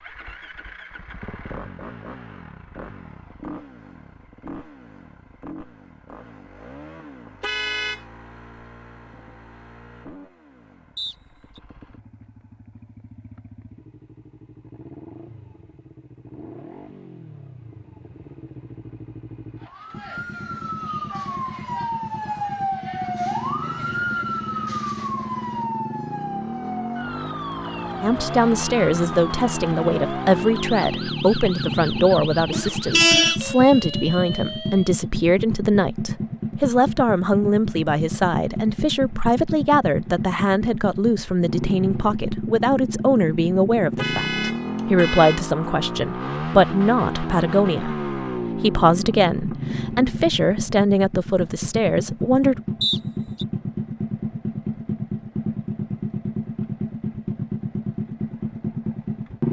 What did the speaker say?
Amped down the stairs as though testing the weight of every tread, opened the front door without assistance, slammed it behind him, and disappeared into the night. His left arm hung limply by his side, and Fisher privately gathered that the hand had got loose from the detaining pocket without its owner being aware of the fact. He replied to some question, but not Patagonia. He paused again, and Fisher, standing at the foot of the stairs, wondered